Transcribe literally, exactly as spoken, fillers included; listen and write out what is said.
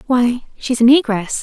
Why, she's a negress.